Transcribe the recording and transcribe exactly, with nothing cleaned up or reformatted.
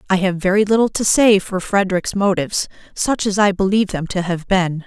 I have very little to say for Frederick's motives, such as I believe them to have been.